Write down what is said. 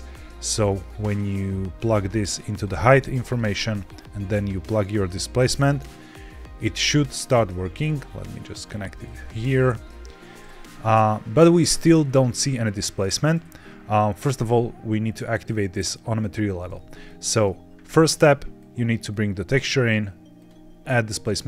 So when you plug this into the height information and then you plug your displacement, it should start working. Let me just connect it here. But we still don't see any displacement. First of all, we need to activate this on a material level. So first step, you need to bring the texture in, add displacement